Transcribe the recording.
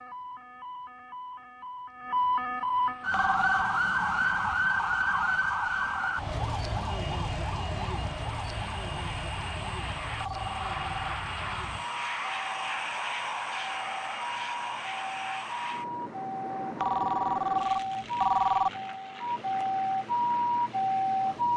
(no speech)